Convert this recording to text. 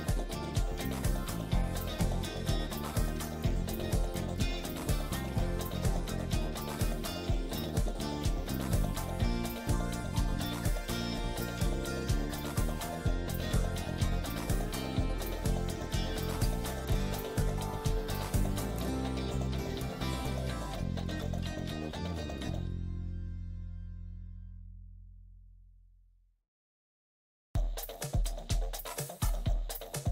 (no speech)